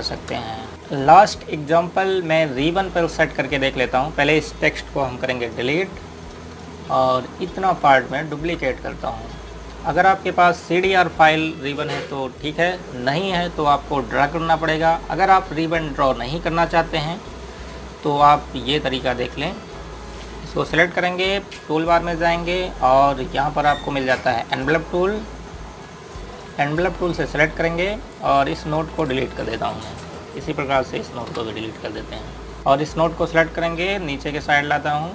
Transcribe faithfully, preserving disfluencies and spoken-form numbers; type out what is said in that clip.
सकते हैं। Last example मैं रिबन पर सेट करके देख लेता हूँ। पहले इस टेक्स्ट को हम करेंगे डिलीट और इतना पार्ट में डुप्लीकेट करता हूँ। अगर आपके पास C D R file ribbon है तो ठीक है, नहीं है तो आपको ड्रा करना पड़ेगा। अगर आप रिबन ड्रॉ नहीं करना चाहते हैं तो आप ये तरीका देख लें। इसको सेलेक्ट करेंगे, टूल बार में जाएंगे और यहाँ पर आपको मिल जाता है एनवेलप टूल। एनवेलप टूल से सेलेक्ट करेंगे और इस नोट को डिलीट कर देता हूँ मैं। इसी प्रकार से इस नोट को भी डिलीट कर देते हैं और इस नोट को सेलेक्ट करेंगे, नीचे के साइड लाता हूँ